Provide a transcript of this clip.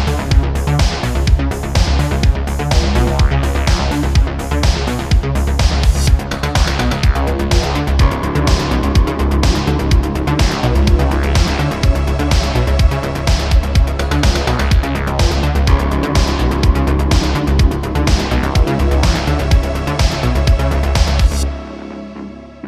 (no speech)